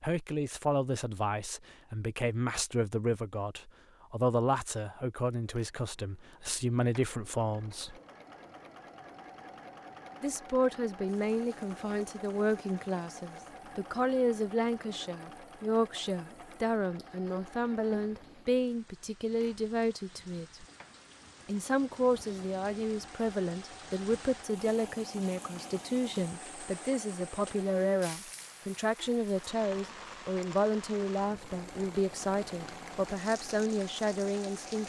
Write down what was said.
Hercules followed this advice and became master of the river god, although the latter, according to his custom, assumed many different forms. This sport has been mainly confined to the working classes. The colliers of Lancashire, Yorkshire, Durham and Northumberland being particularly devoted to it. In some quarters the idea is prevalent that whippets are delicate in their constitution, but this is a popular error. Contraction of the toes or involuntary laughter will be excited, or perhaps only a shuddering and stinking